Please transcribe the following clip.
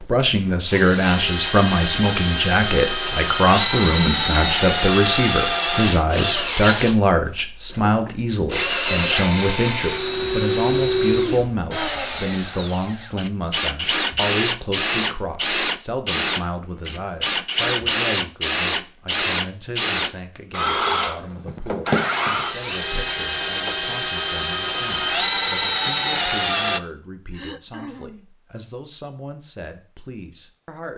Brushing the cigarette ashes from my smoking jacket, I crossed the room and snatched up the receiver. His eyes, dark and large, smiled easily and shone with interest, but his almost beautiful mouth, beneath the long slim mustache, always closely cropped, seldom smiled with his eyes. "Fire when ready, Gridley," I commented and sank again to the bottom of the pool. Instead of a picture, I was contemplating the scene, like a single pleading word repeated softly, as though someone said, "Please." Her heart